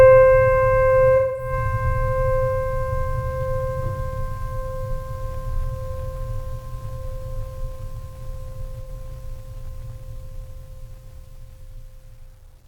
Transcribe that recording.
(no speech)